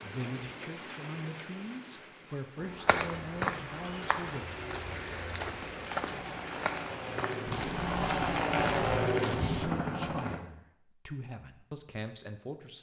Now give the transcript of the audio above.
Village church among the trees, where first our marriage vows were given. Shrine to heaven. Camps and fortresses